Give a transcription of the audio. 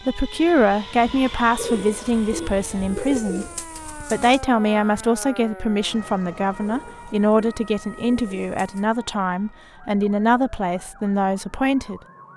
The procurer gave me a pass for visiting this person in prison, but they tell me I must also get permission from the governor in order to get an interview at another time and in another place than those appointed.